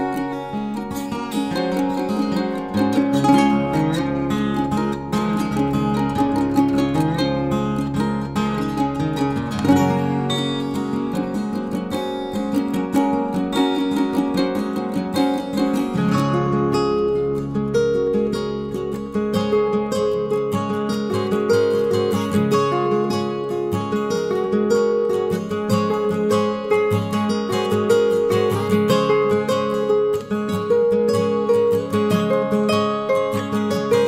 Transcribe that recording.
(no speech)